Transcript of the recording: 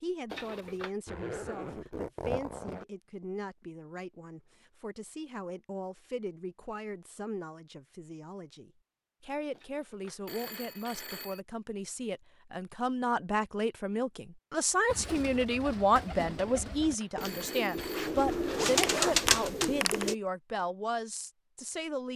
He had thought of the answer himself, but fancied it could not be the right one, for to see how it all fitted required some knowledge of physiology. "Carry it carefully so it won't get mussed before the company see it, and come not back late for milking." The science community would want Benda was easy to understand, but that it could outbid the New York Bell was, to say the least,